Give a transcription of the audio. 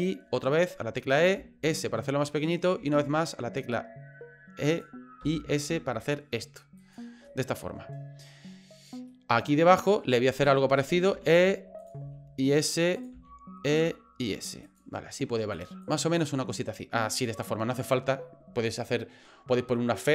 Y otra vez a la tecla E, S para hacerlo más pequeñito y una vez más a la tecla E y S para hacer esto. De esta forma. Aquí debajo le voy a hacer algo parecido. E y S, E y S. Vale, así puede valer. Más o menos una cosita así. Así, de esta forma. No hace falta. Podéis poner una F